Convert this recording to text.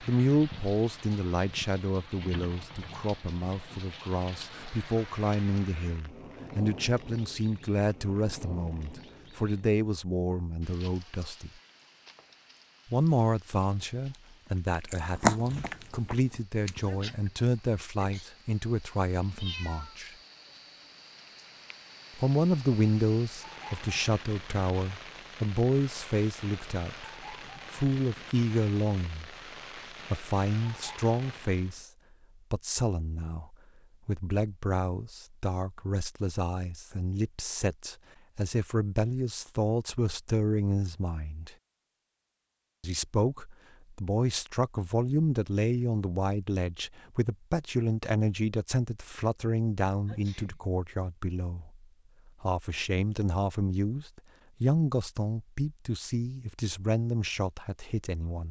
The mule paused in the light shadow of the willows to crop a mouthful of grass before climbing the hill, and the chaplain seemed glad to rest a moment, for the day was warm and the road dusty. One more adventure, and that a happy one, completed their joy and turned their flight into a triumphant march. From one of the windows of the chateau tower, a boy's face looked out, full of eager longing. A fine, strong face, but sullen now, with black brows, dark, restless eyes, and lips set, as if rebellious thoughts were stirring in his mind. As he spoke, the boy struck a volume that lay on the wide ledge with a petulant energy that sent it fluttering down into the courtyard below. Half ashamed and half amused, young Gaston peeped to see if this random shot had hit anyone.